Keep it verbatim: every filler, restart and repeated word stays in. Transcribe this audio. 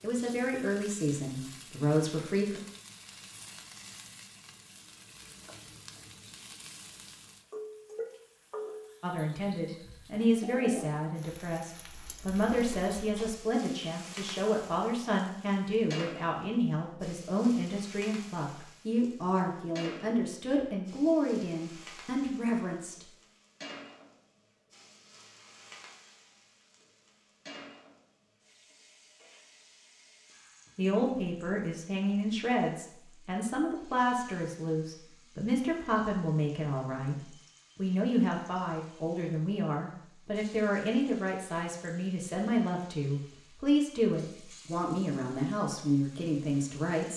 It was a very early season. The roads were free. Father intended, and he is very sad and depressed. But Mother says he has a splendid chance to show what Father's son can do without any help but his own industry and pluck. You are feeling understood and gloried in and reverenced. The old paper is hanging in shreds, and some of the plaster is loose, but Mister Poppin will make it all right. We know you have five, older than we are, but if there are any the right size for me to send my love to, please do it. Want me around the house when you're getting things to rights.